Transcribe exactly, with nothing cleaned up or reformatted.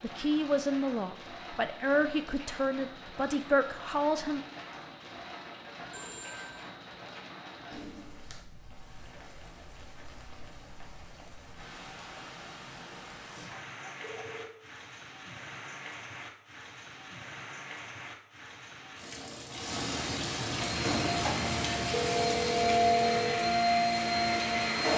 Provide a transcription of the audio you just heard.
The key was in the lock, but ere he could turn it, Bodyguard caught him.